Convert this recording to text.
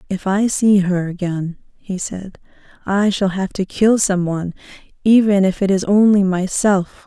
"If I see her again," he said, "I shall have to kill someone, even if it is only myself